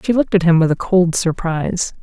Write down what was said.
She looked at him with a cold surprise.